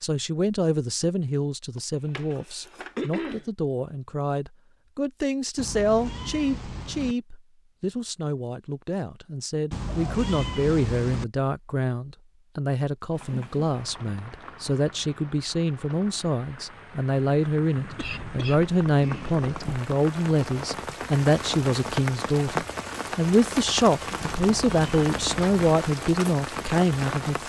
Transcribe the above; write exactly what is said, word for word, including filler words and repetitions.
So she went over the seven hills to the seven dwarfs, knocked at the door and cried, "Good things to sell, cheap, cheap." Little Snow White looked out and said, "We could not bury her in the dark ground." And they had a coffin of glass made, so that she could be seen from all sides, and they laid her in it, and wrote her name upon it in golden letters, and that she was a king's daughter. And with the shock, the piece of apple which Snow White had bitten off came out of her